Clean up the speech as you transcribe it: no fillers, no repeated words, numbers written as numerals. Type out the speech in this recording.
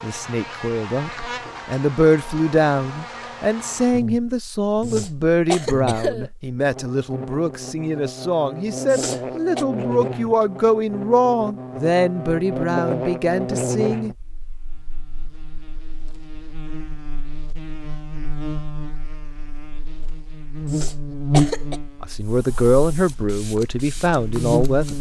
The snake coiled up, and the bird flew down, and sang him the song of Birdie Brown. He met a little brook singing a song. He said, "Little brook, you are going wrong." Then Birdie Brown began to sing, asking where the girl and her broom were to be found in all weather.